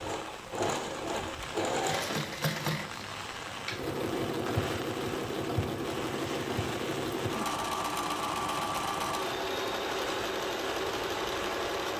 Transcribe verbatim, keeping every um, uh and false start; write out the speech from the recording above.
(no speech)